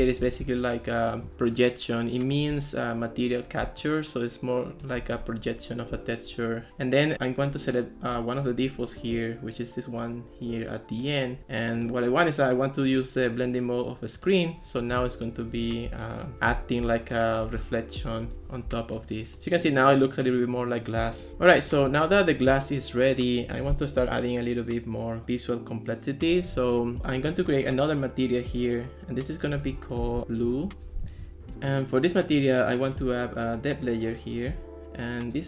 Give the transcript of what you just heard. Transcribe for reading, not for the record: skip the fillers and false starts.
It is basically like a projection. It means material capture, so it's more like a projection of a texture. And then I'm going to select one of the defaults here, which is this one here at the end. And what I want is I want to use the blending mode of a screen. So now it's going to be acting like a reflection on top of this. So you can see now it looks a little bit more like glass. All right, so now that the glass is ready, I want to start adding a little bit more visual complexity. So I'm going to create another material here, and this is going to be called blue. And for this material, I want to have a depth layer here, and this